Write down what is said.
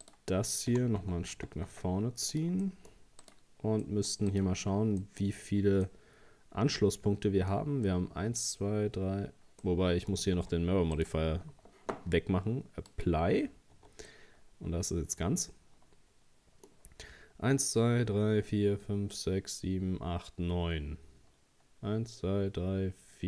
das hier nochmal ein Stück nach vorne ziehen und müssten hier mal schauen, wie viele Anschlusspunkte wir haben. Wir haben 1, 2, 3, wobei ich muss hier noch den Mirror Modifier wegmachen. Apply. Und das ist jetzt ganz. 1, 2, 3, 4, 5, 6, 7, 8, 9. 1, 2, 3,